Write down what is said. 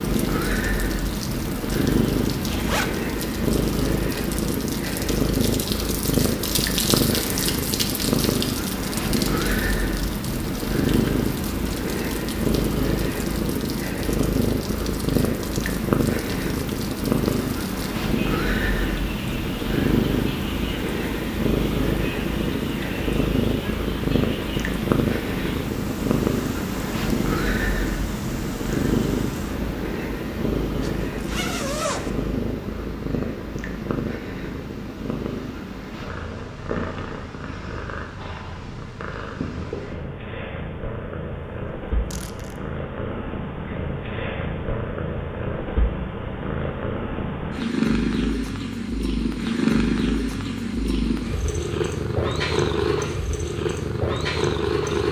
(no speech)